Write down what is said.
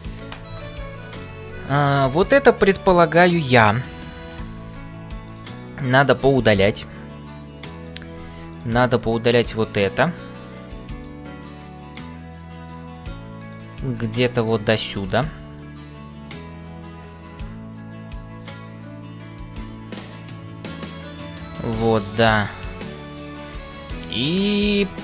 Вот это предполагаю я. Надо поудалять. Надо поудалять вот это. Где-то вот до сюда. Вот, да. И